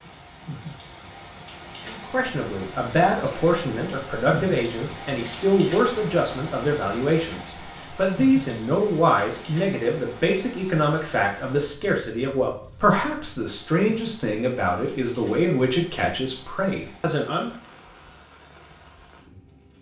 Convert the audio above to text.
Questionably, a bad apportionment of productive agents and a still worse adjustment of their valuations. But these in no wise negative the basic economic fact of the scarcity of wealth. Perhaps the strangest thing about it is the way in which it catches prey. As an